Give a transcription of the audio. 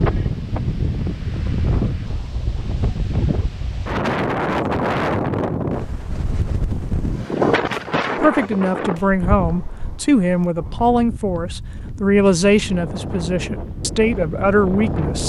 Perfect enough to bring home to him with appalling force the realization of his position, a state of utter weakness.